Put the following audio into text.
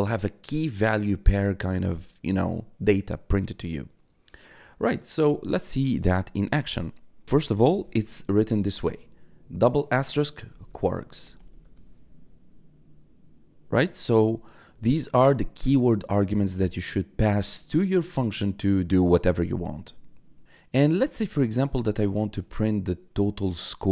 will have a key value pair kind of, data printed to you. Right, so let's see that in action. First of all, it's written this way, ** quarks. Right, so these are the keyword arguments that you should pass to your function to do whatever you want. And let's say, for example, that I want to print the total score